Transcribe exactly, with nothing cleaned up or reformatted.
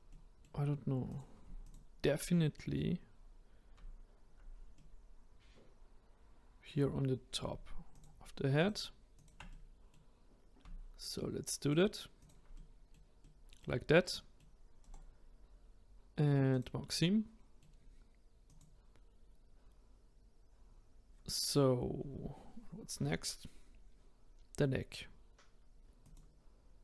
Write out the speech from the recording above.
I don't know. Definitely here on the top of the head. So let's do that. Like that. And Maxim. So what's next? The neck.